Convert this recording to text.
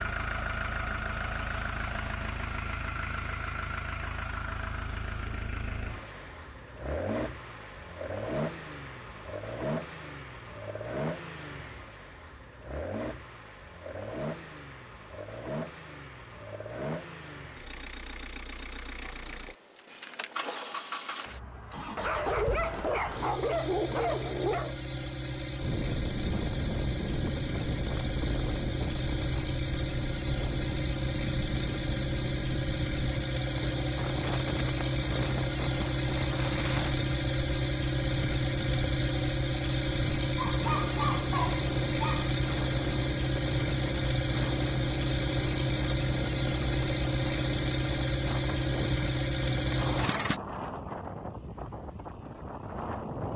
(no speech)